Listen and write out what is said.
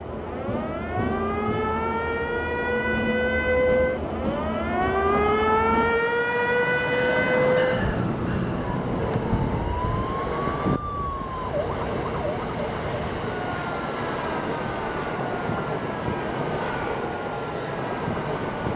(no speech)